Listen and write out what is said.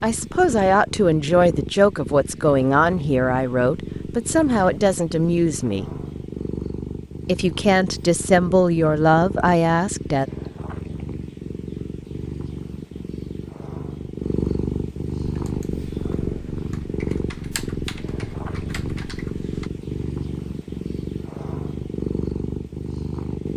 I suppose I ought to enjoy the joke of what's going on here, I wrote, but somehow it doesn't amuse me. If you can't dissemble your love, I asked at